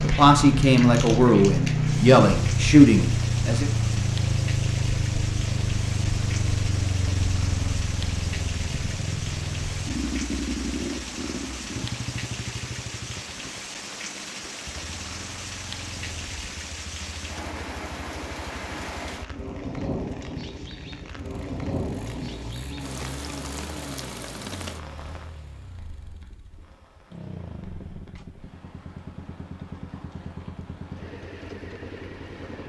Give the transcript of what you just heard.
The posse came like a whirlwind, yelling, shooting, as if...